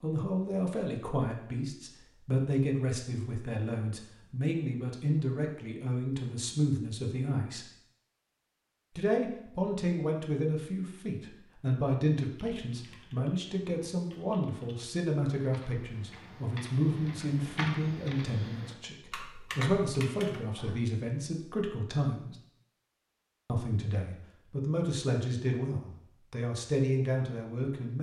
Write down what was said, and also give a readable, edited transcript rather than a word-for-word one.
On the whole, they are fairly quiet beasts, but they get restive with their loads, mainly but indirectly owing to the smoothness of the ice. Today, Ponting went within a few feet, and by dint of patience managed to get some wonderful cinematograph pictures of its movements in feeding and tending its chick, as well as some photographs of these events at critical times. Nothing today, but the motor sledges did well. They are steadying down to their work and